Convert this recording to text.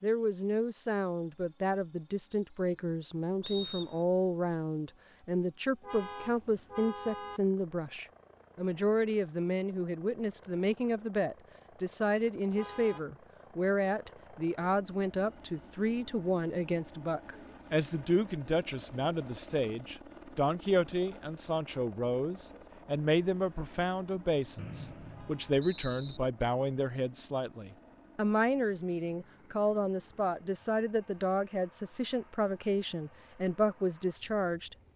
There was no sound but that of the distant breakers mounting from all round, and the chirp of countless insects in the brush. A majority of the men who had witnessed the making of the bet decided in his favor, whereat the odds went up to 3-1 against Buck. As the Duke and Duchess mounted the stage, Don Quixote and Sancho rose and made them a profound obeisance, which they returned by bowing their heads slightly. A miners' meeting called on the spot decided that the dog had sufficient provocation, and Buck was discharged,